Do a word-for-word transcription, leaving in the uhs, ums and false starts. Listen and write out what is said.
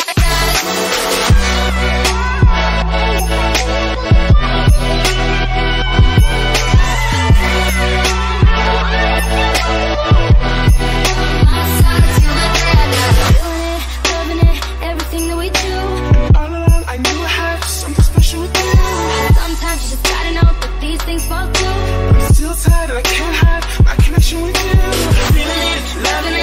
(no speech)